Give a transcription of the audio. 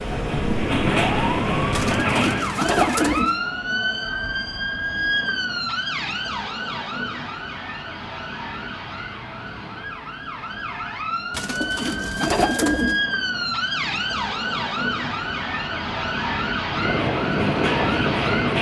(no speech)